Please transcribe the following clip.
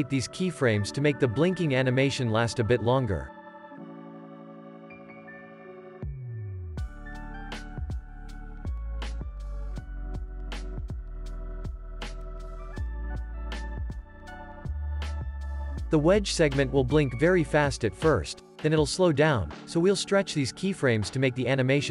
these keyframes to make the blinking animation last a bit longer. The wedge segment will blink very fast at first, then it'll slow down, so we'll stretch these keyframes to make the animation